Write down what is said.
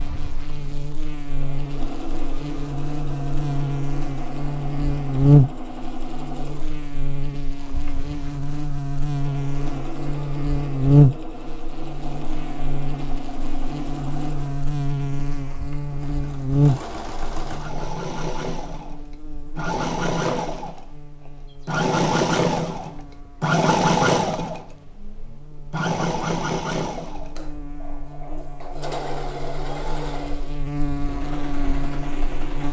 (no speech)